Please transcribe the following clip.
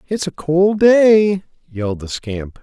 "It's a cold day," yelled the scamp.